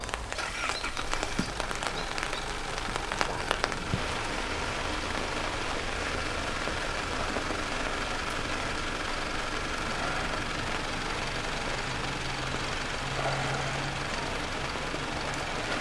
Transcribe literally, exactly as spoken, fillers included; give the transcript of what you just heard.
(no speech)